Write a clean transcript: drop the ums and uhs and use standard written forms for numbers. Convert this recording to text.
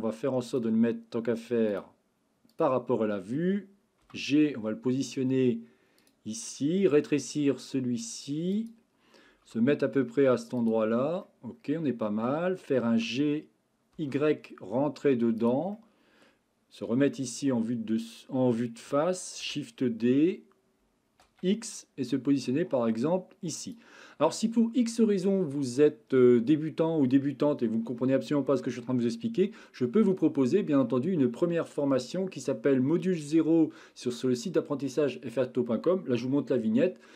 On va faire en sorte de le mettre, tant qu'à faire, par rapport à la vue. G, on va le positionner ici, rétrécir celui-ci, se mettre à peu près à cet endroit-là. Ok, on est pas mal. Faire un G, Y, rentrer dedans. Se remettre ici en vue de face, Shift D, X, et se positionner par exemple ici. Alors si pour X raison vous êtes débutant ou débutante et vous ne comprenez absolument pas ce que je suis en train de vous expliquer, je peux vous proposer bien entendu une première formation qui s'appelle Module 0 sur le site d'apprentissage frto.com. Là je vous montre la vignette.